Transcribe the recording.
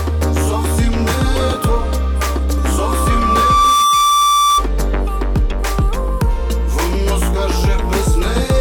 (no speech)